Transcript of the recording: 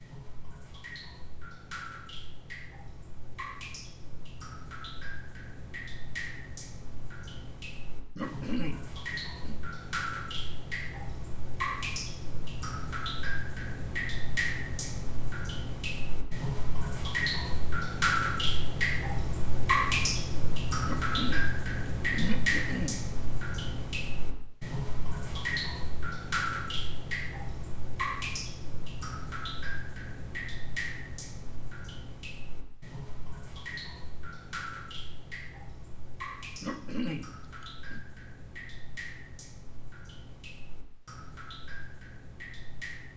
(no speech)